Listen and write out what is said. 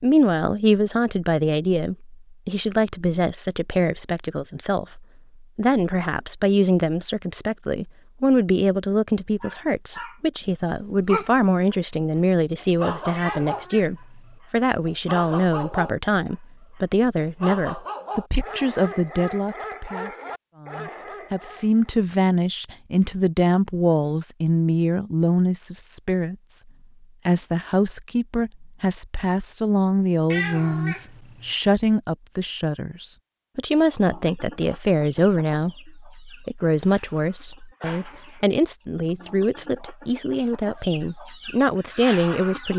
Meanwhile, he was haunted by the idea. He should like to possess such a pair of spectacles himself. Then, perhaps, by using them circumspectly, one would be able to look into people's hearts, which, he thought, would be far more interesting than merely to see what was to happen next year. For that we should all know in proper time, but the other never. The pictures of the Dedlocks passed by have seemed to vanish into the damp walls in mere lowness of spirits, as the housekeeper has passed along the old rooms, shutting up the shutters. But you must not think that the affair is over now. It grows much worse, and instantly through it slipped easily and without pain, notwithstanding it was pretty